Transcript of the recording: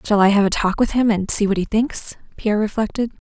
Shall I have a talk with him and see what he thinks? Pierre reflected.